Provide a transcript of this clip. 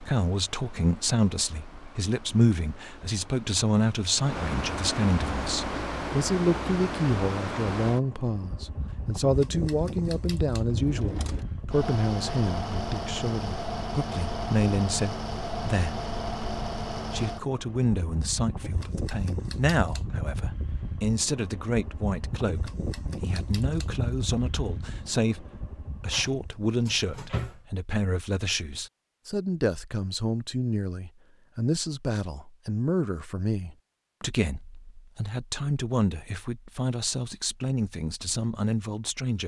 Cal was talking soundlessly, his lips moving as he spoke to someone out of sight range of the scanning device. Lizzie looked through the keyhole after a long pause and saw the two walking up and down as usual, Torpenhow's hand on Dick's shoulder. Quickly, Maylin said, "There." She had caught a window in the sight field of the pane. Now, however, instead of the great white cloak, he had no clothes on at all, save a short woolen shirt and a pair of leather shoes. Sudden death comes home too nearly, and this is battle and murder for me. Again, and had time to wonder if we'd find ourselves explaining things to some uninvolved stranger.